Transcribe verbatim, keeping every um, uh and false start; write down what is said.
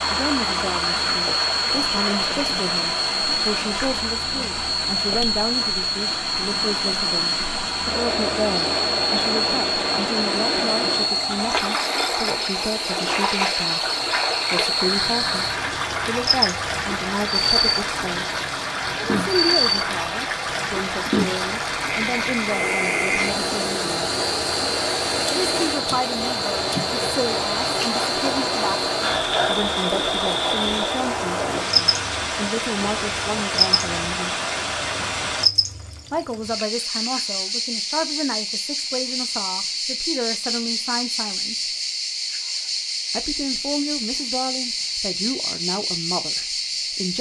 Grandmother Darling screamed, this time in distress for him, so she thought he was free, and she ran down into the street to look for his residence. But it was not there, and she looked up, and in the black light she could see nothing but what she thought was a shooting star. It was securely fastened. She looked out, and the night was covered with stars. "It's in the air, he cried," screamed Sophia, and then in there went with another feeling. "These people fighting me, you silly ass, and disappeared into the back." She went from bed to bed, singing enchantments, and little Michael swung his arms around her. Michael was up by this time also, looking as sharp as a knife with six blades and a saw, but Peter suddenly signed silence. "Happy to inform you, Missus Darling, that you are now a mother. In